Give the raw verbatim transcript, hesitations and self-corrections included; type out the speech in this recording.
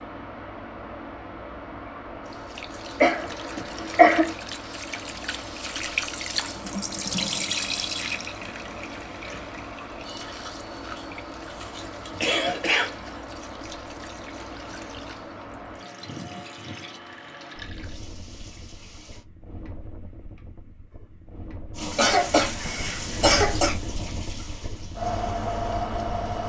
(no speech)